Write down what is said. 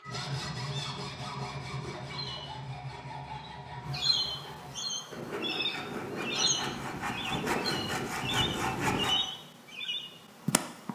(no speech)